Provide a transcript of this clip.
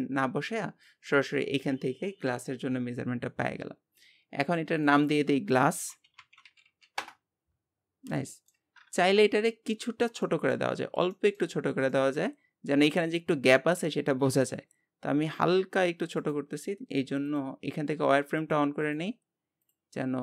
না বসায়া সরাসরি এখান থেকে গ্লাসের জন্য মেজারমেন্টটা পেয়ে গেলাম। এখন এটার নাম দিয়ে দেই গ্লাস। নাইস। চাইলে এটারে কিছুটা ছোট করে দেওয়া যায়, অল্প একটু ছোট করে দেওয়া যায়, যেন এখানে যে একটু গ্যাপ আছে সেটা বোঝা যায়। তো আমি হালকা একটু ছোট করতেছি, এই জন্য এখান থেকে ওয়্যার ফ্রেমটা অন করে নেই যেন